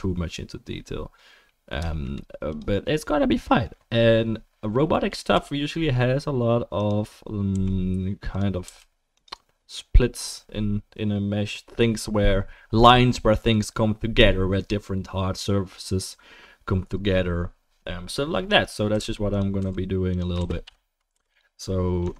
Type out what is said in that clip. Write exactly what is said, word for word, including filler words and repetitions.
too much into detail. Um, but it's gonna be fine. And robotic stuff usually has a lot of um, kind of splits in in a mesh, things where lines where things come together, where different hard surfaces come together, um, stuff like that. So that's just what I'm gonna be doing a little bit. So